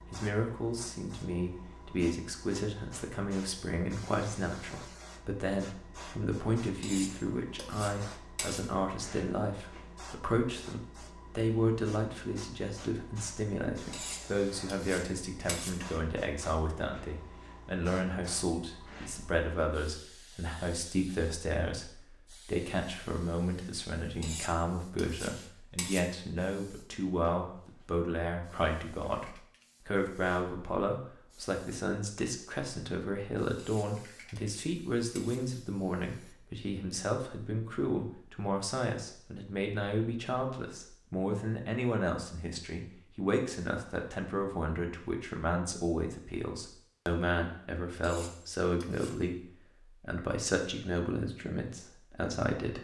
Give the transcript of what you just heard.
His miracles seemed to me to be as exquisite as the coming of spring and quite as natural. But then, from the point of view through which I, as an artist in life, approached them, they were delightfully suggestive and stimulating. Those who have the artistic temperament go into exile with Dante and learn how salt is the bread of others and how steep their stairs. They catch for a moment the serenity and calm of Goethe, and yet know but too well that Baudelaire cried to God. The curved brow of Apollo was like the sun's disk crescent over a hill at dawn, and his feet were as the wings of the morning, but he himself had been cruel to Marsyas and had made Niobe childless. More than anyone else in history, he wakes in us that temper of wonder to which romance always appeals. No man ever fell so ignobly, and by such ignoble instruments, as I did.